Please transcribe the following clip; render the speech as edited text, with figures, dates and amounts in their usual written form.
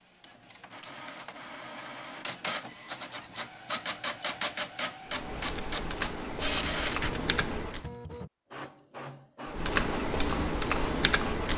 (no speech)